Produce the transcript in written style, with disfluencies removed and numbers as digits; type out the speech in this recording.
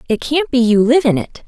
It can't be you live in it.